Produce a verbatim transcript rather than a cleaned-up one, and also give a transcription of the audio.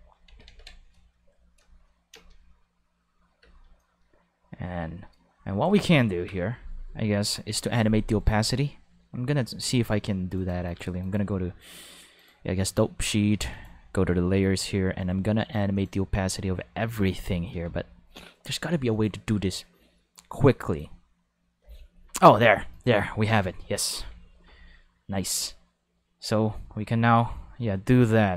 And and what we can do here, I guess, is to animate the opacity. I'm gonna see if I can do that actually. I'm gonna go to, I guess, dope sheet, go to the layers here, and I'm gonna animate the opacity of everything here, but there's gotta be a way to do this quickly. Oh, there, there, we have it. Yes, nice. So we can now, yeah, do that.